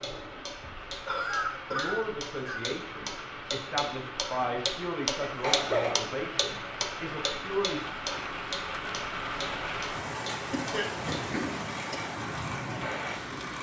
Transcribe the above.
Lord Association, established by purely psychological motivation, is a purely